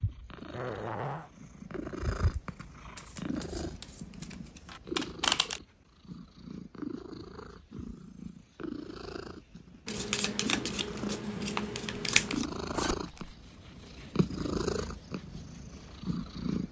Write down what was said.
(no speech)